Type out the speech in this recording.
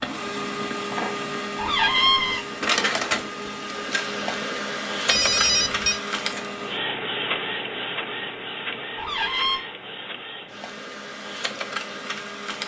(no speech)